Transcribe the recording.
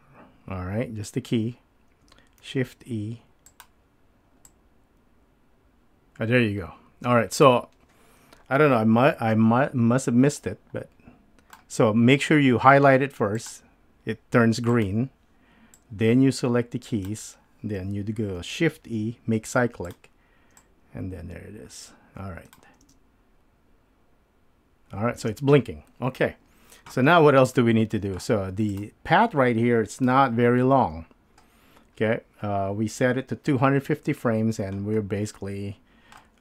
All right, just the key. Shift E. Oh, there you go. All right, so I don't know, I must have missed it, but so make sure you highlight it first. It turns green. Then you select the keys. Then you go Shift E, make cyclic, and then there it is. All right. All right, so it's blinking. Okay. So now what else do we need to do? So the path right here, it's not very long. Okay. We set it to 250 frames, and we're basically